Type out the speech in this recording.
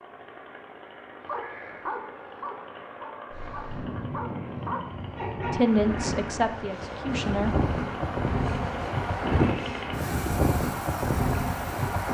Attendants accept the executioner.